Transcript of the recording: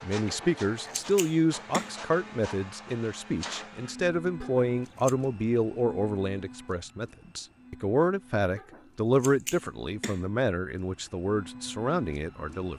Many speakers still use aux cart methods in their speech instead of employing automobile or overland express methods. Make a word emphatic, deliver it differently from the manner in which the words surrounding it are delivered.